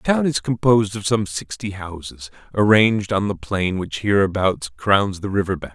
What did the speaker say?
The town is composed of some 60 houses, arranged on the plain which hereabouts crowns the river bank.